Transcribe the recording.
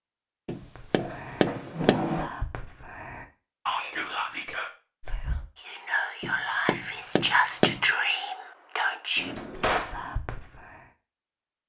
You know your life is just a dream, don't you?